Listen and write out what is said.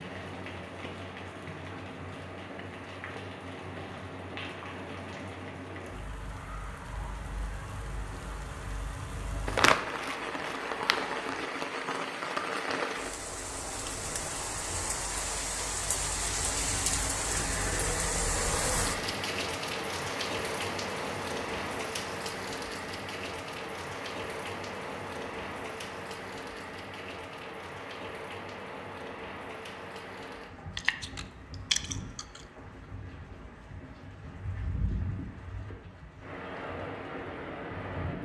(no speech)